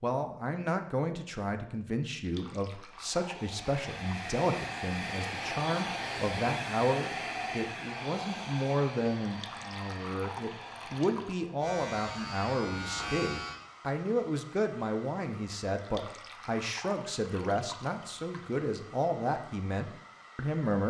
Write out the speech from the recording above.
Well, I'm not going to try to convince you of such a special and delicate thing as the charm of that hour. It wasn't more than an hour. It would be all about an hour we stayed. I knew it was good, my wine, he said, but I shrugged, said the rest. Not so good as all that, he meant. Heard him murmur.